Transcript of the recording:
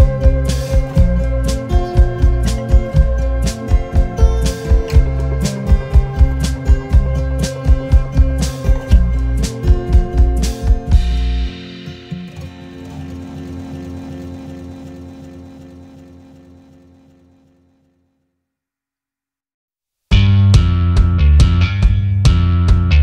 (no speech)